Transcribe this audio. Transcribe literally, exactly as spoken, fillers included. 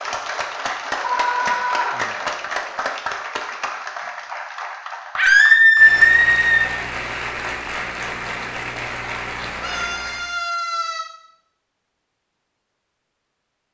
(no speech)